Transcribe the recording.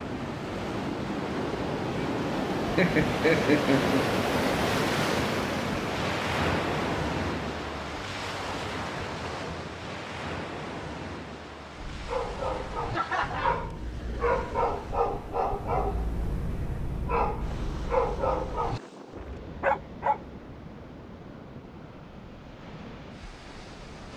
(no speech)